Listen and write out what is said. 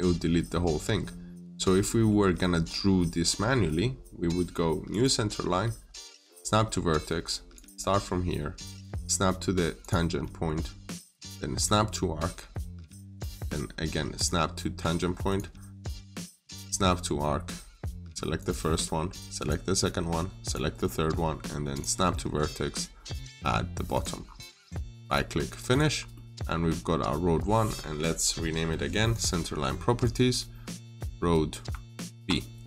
it would delete the whole thing. So if we were gonna draw this manually, we would go new center line, snap to vertex, start from here, snap to the tangent point, then snap to arc, then again snap to tangent point, snap to arc, select the first one, select the second one, select the third one, and then snap to vertex at the bottom. Right click, finish, and we've got our road 1, and let's rename it again, centerline properties, road B.